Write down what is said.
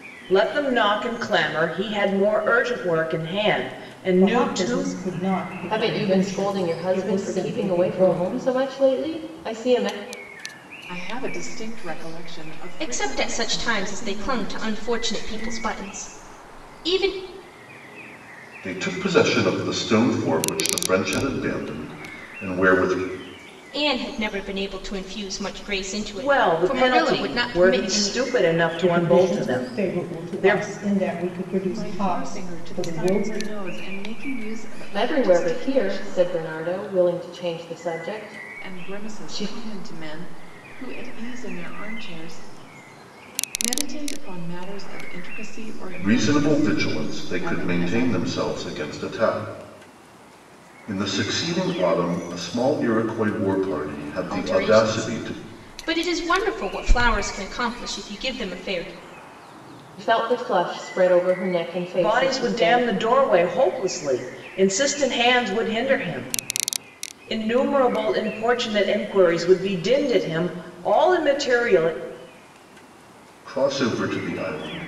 Let them knock and clamor. He had more urgent work in hand, and knew too. Haven't you been scolding your husband for keeping away from home so much lately? I see him. I have a distinct recollection of... Except at such times as they clung to unfortunate people's buttons. Even... They took possession of the stone fort which the French had abandoned, and wherewith... Anne had never been able to infuse much grace into it. Well, the penalty would not were he stupid enough to unbolt to them. Favorable to us in that we could produce tops for the wolves. Everywhere but here, said Bernardo, willing to change the subject. And grimaces pointed to men who, at ease in their armchairs, meditate upon matters of intricacy or reasonable vigilance. They could maintain themselves against attack. In the succeeding autumn, a small Iroquois war party had the audacity to... But it is wonderful what flowers can accomplish if you give them a fair... She felt the flush spread over her neck and face. Bodies would dam the doorway hopelessly. Insistent hands would hinder him. Innumerable importunate inquiries would be dinned at him, all immaterial. Cross over to the island.